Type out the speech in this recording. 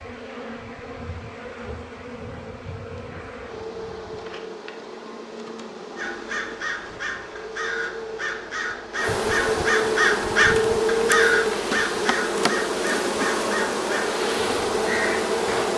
(no speech)